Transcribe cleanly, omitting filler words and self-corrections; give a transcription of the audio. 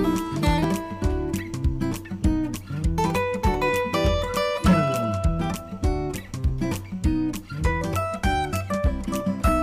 (no speech)